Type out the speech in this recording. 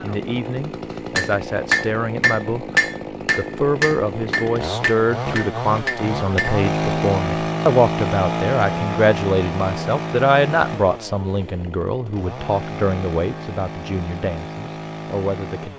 In the evening, as I sat staring at my book, the fervor of his voice stirred through the quantities on the page before me. As I walked about there, I congratulated myself that I had not brought some Lincoln girl who would talk during the waits about the junior dances, or whether the